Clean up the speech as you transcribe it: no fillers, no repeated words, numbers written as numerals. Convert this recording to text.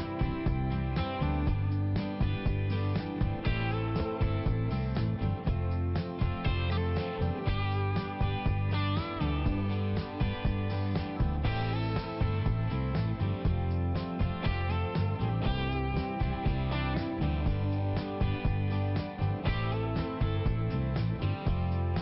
(no speech)